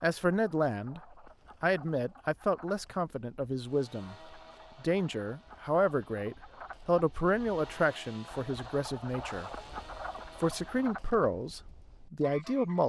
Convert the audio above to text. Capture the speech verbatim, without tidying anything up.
As for Ned Land, I admit I felt less confident of his wisdom. Danger, however great, held a perennial attraction for his aggressive nature. For secreting pearls, the ideal mullet